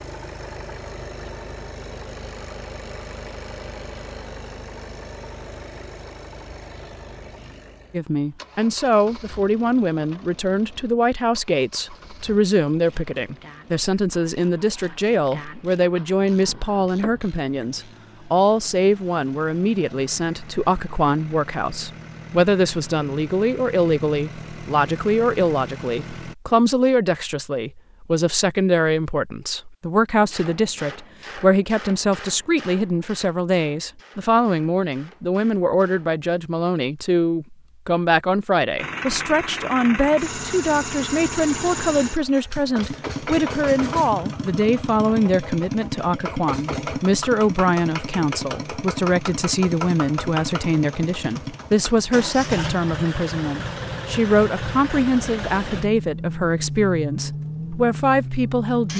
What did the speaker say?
Give me. And so, the 41 women returned to the White House gates to resume their picketing. Their sentences in the district jail, where they would join Miss Paul and her companions. All save one were immediately sent to Occoquan Workhouse. Whether this was done legally or illegally, logically or illogically, clumsily or dexterously, was of secondary importance. The workhouse to the district, where he kept himself discreetly hidden for several days. The following morning, the women were ordered by Judge Maloney to come back on Friday. Was stretched on bed, 2 doctors, matron, 4 colored prisoners present, Whitaker and Hall. The day following their commitment to Occoquan, Mr. O'Brien of counsel was directed to see the women to ascertain their condition. This was her second term of imprisonment. She wrote a comprehensive affidavit of her experience, where 5 people held